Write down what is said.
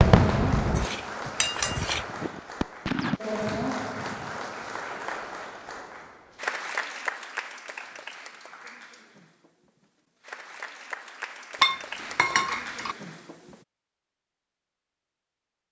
(no speech)